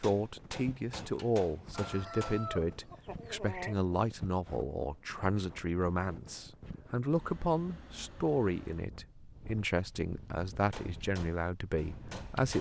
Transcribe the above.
thought tedious to all such as dip into it, expecting a light novel or transitory romance, and look upon story in it, interesting as that is generally allowed to be, as it